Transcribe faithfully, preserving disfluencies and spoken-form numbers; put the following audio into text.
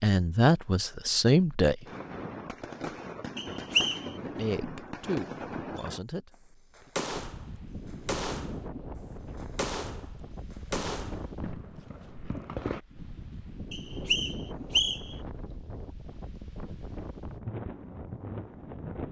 And that was the same day. Egg, too, wasn't it?